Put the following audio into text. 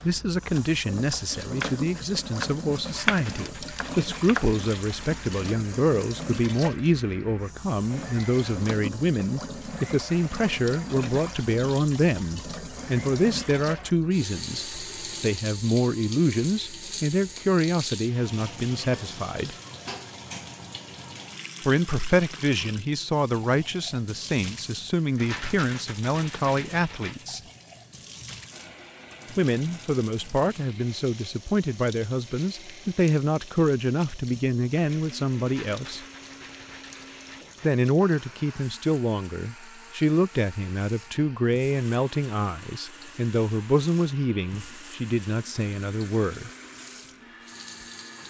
This is a condition necessary to the existence of our society. The scruples of respectable young girls could be more easily overcome than those of married women if the same pressure were brought to bear on them, and for this there are two reasons. They have more illusions, and their curiosity has not been satisfied. For in prophetic vision he saw the righteous and the saints assuming the appearance of melancholy athletes. Women, for the most part, have been so disappointed by their husbands that they have not courage enough to begin again with somebody else. Then, in order to keep him still longer, she looked at him out of two grey and melting eyes, and though her bosom was heaving, she did not say another word.